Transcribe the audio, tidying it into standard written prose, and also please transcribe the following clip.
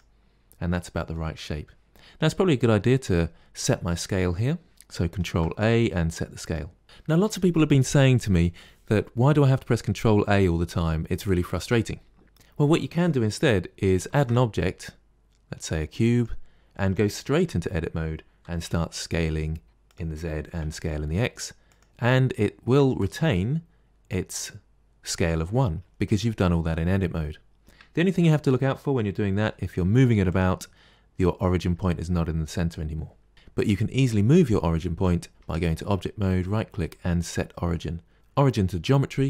And that's about the right shape. Now it's probably a good idea to set my scale here. So Control A and set the scale. Now lots of people have been saying to me that why do I have to press Control A all the time? It's really frustrating. Well, what you can do instead is add an object, let's say a cube, and go straight into edit mode and start scaling in the Z and scale in the X, and it will retain its scale of 1 because you've done all that in edit mode. The only thing you have to look out for when you're doing that, if you're moving it about, your origin point is not in the center anymore. But you can easily move your origin point by going to object mode, right click and set origin. Origin to geometry,